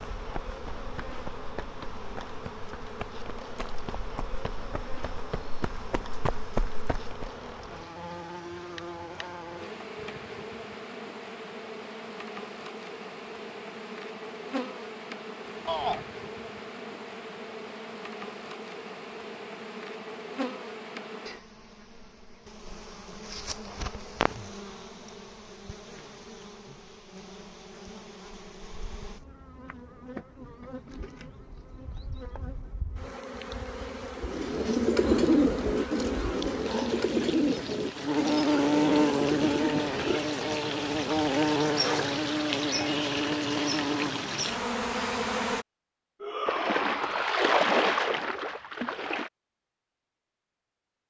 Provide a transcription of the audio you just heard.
(no speech)